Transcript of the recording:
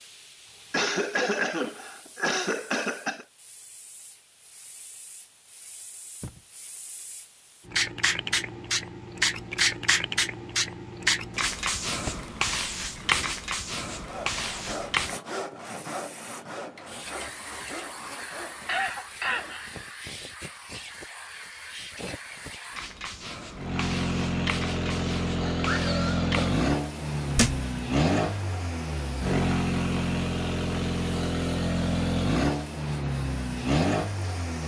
(no speech)